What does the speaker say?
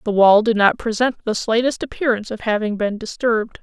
The wall did not present the slightest appearance of having been disturbed.